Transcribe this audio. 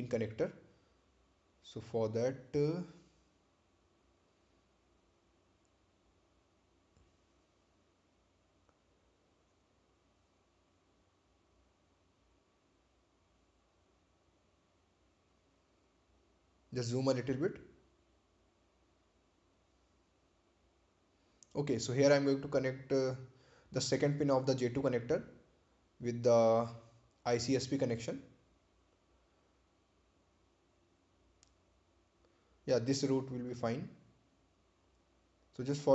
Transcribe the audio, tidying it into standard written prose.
connector. So for that just zoom a little bit. Okay, so here I'm going to connect the second pin of the J2 connector with the ICSP connection. Yeah, this route will be fine. So just follow